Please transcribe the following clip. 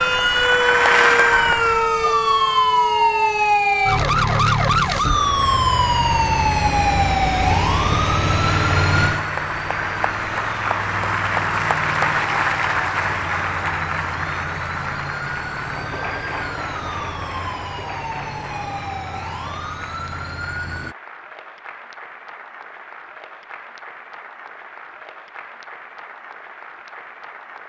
(no speech)